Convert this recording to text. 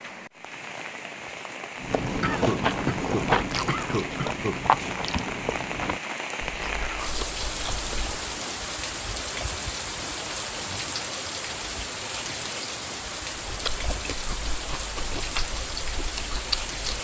(no speech)